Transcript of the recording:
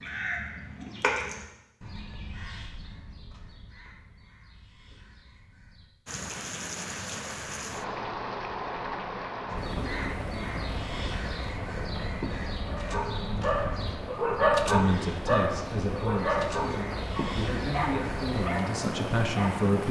Of taste as it was. Did I ever get fallen into such a passion for a